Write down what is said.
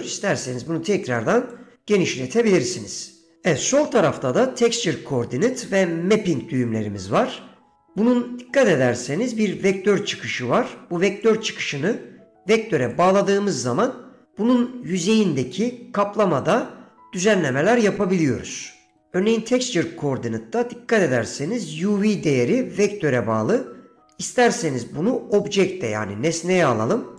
İsterseniz bunu tekrardan genişletebilirsiniz. Evet, sol tarafta da Texture Coordinate ve Mapping düğümlerimiz var. Bunun dikkat ederseniz bir vektör çıkışı var. Bu vektör çıkışını vektöre bağladığımız zaman bunun yüzeyindeki kaplamada düzenlemeler yapabiliyoruz. Örneğin Texture Coordinate'da dikkat ederseniz UV değeri vektöre bağlı. İsterseniz bunu Object'e yani nesneye alalım.